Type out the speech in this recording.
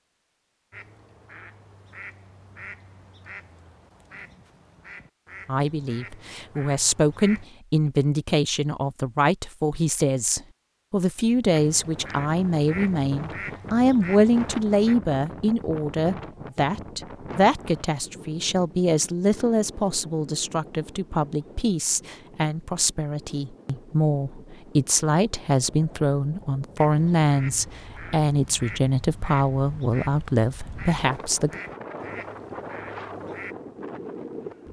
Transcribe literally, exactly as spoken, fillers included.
I believe, who has spoken in vindication of the right, for he says, "For the few days which I may remain, I am willing to labor in order that that catastrophe shall be as little as possible destructive to public peace and prosperity. More, its light has been thrown on foreign lands, and its regenerative power will outlive, perhaps, the